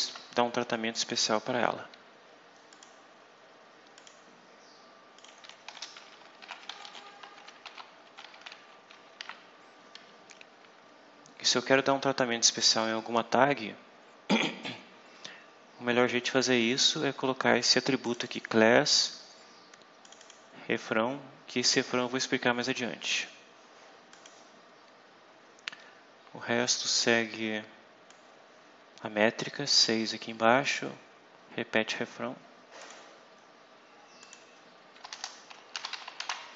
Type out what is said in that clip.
dar um tratamento especial para ela. E se eu quero dar um tratamento especial em alguma tag, o melhor jeito de fazer isso é colocar esse atributo aqui, class refrão, que esse refrão eu vou explicar mais adiante. O resto segue a métrica, 6 aqui embaixo, repete refrão.